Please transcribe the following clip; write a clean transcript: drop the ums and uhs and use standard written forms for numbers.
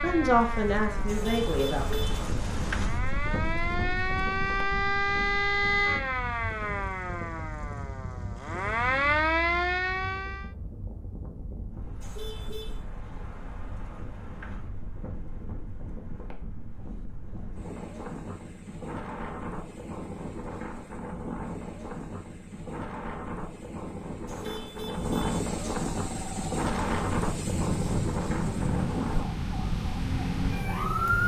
Friends often ask me vaguely about me.